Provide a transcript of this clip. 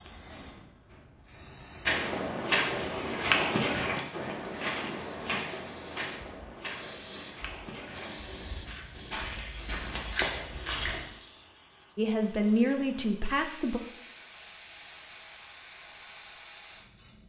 has been merely to pass the